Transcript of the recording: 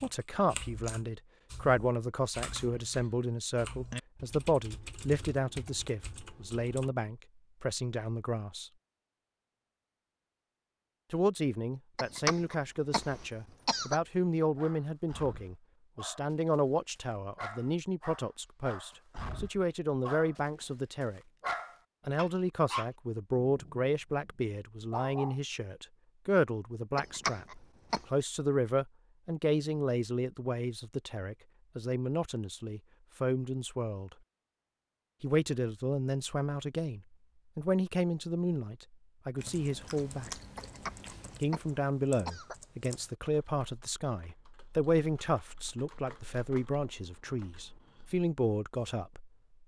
"What a carp you've landed," cried one of the Cossacks who had assembled in a circle as the body, lifted out of the skiff, was laid on the bank, pressing down the grass. Towards evening, that same Lukashka the Snatcher, about whom the old women had been talking, was standing on a watchtower of the Nizhny Prototsk post, situated on the very banks of the Terek. An elderly Cossack with a broad, greyish-black beard was lying in his shirt, girdled with a black strap, close to the river, and gazing lazily at the waves of the Terek as they monotonously foamed and swirled. He waited a little and then swam out again, and when he came into the moonlight, I could see his whole back. Looking from down below, against the clear part of the sky, their waving tufts looked like the feathery branches of trees. Feeling bored, got up,